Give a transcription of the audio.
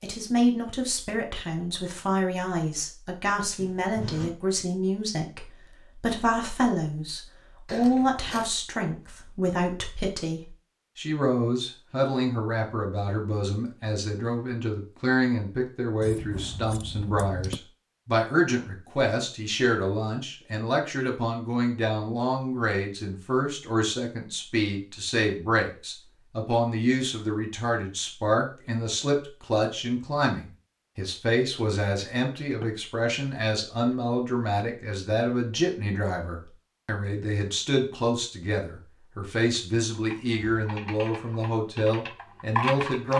It is made not of spirit hounds with fiery eyes, a ghastly melody, a grisly music, but of our fellows, all that have strength without pity. She rose, huddling her wrapper about her bosom as they drove into the clearing and picked their way through stumps and briars. By urgent request, he shared a lunch and lectured upon going down long grades in first or second speed to save brakes, upon the use of the retarded spark and the slipped clutch in climbing. His face was as empty of expression, as unmelodramatic as that of a jitney driver. They had stood close together, her face visibly eager in the glow from the hotel, and Milt had grown